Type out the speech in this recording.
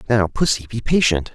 Now, Pussy, be patient.